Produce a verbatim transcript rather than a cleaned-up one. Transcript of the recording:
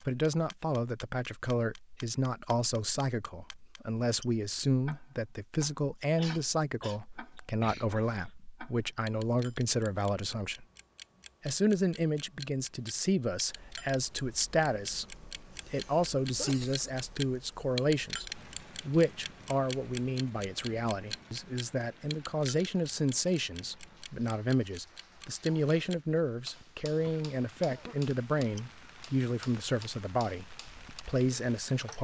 But it does not follow that the patch of color is not also psychical, unless we assume that the physical and the psychical cannot overlap, which I no longer consider a valid assumption. As soon as an image begins to deceive us as to its status, it also deceives us as to its correlations, which are what we mean by its reality, is, is that in the causation of sensations, but not of images, the stimulation of nerves carrying an effect into the brain, usually from the surface of the body, plays an essential part.